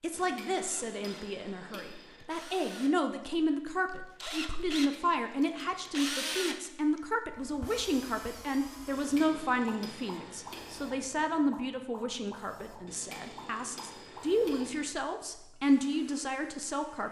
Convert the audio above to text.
"It's like this," said Anthea in a hurry. "That egg, that came in the carpet. We put it in the fire, and it hatched into the phoenix, and the carpet was a wishing carpet, and there was no finding the phoenix. So they sat on the beautiful wishing carpet and asked, 'Do you lose yourselves? And do you desire to sell carpets